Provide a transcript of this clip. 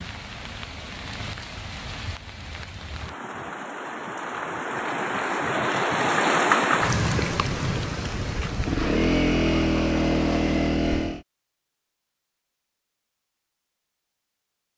(no speech)